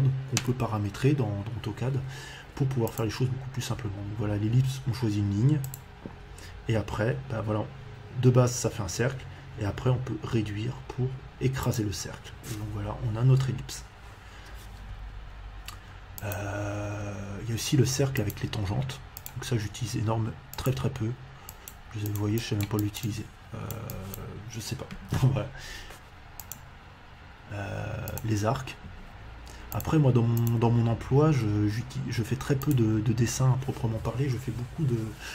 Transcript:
qu'on peut paramétrer dans AutoCAD pour pouvoir faire les choses beaucoup plus simplement. Donc voilà, l'ellipse, on choisit une ligne, et après, bah voilà, de base ça fait un cercle, et après on peut réduire pour écraser le cercle. Et donc voilà, on a notre ellipse. Il y a aussi le cercle avec les tangentes, donc ça j'utilise très peu. Vous voyez, je ne sais même pas l'utiliser. Je sais pas. Voilà. Les arcs. Après, moi, dans mon emploi, je fais très peu de dessins à proprement parler. Je fais beaucoup